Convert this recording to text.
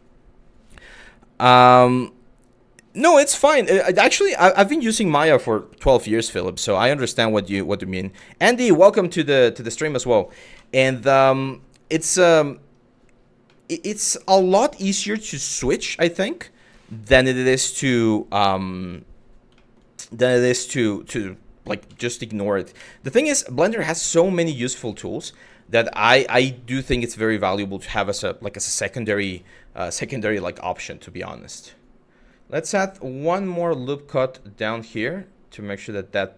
No, it's fine. Actually, I've been using Maya for 12 years, Philip, so I understand what you mean. Andy, welcome to the stream as well. And it's a lot easier to switch, I think, than it is to like just ignore it. The thing is, Blender has so many useful tools that I do think it's very valuable to have as a secondary like option, to be honest. Let's add one more loop cut down here to make sure that